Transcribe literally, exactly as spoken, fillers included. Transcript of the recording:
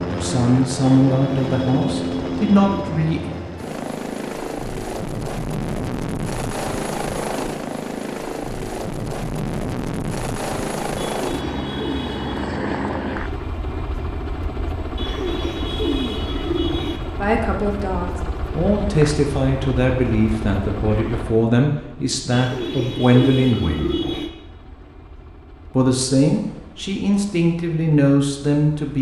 The sun somewhat of the house did not really... by a couple of dogs. All testify to their belief that the body before them is that of Gwendolyn Wynne. For the same, she instinctively knows them to be